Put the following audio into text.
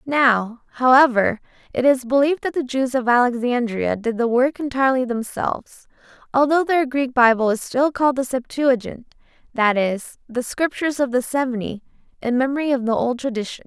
Now, however, it is believed that the Jews of Alexandria did the work entirely themselves. Although their Greek Bible is still called the Septuagint, that is, the Scriptures of the 70, in memory of the old tradition.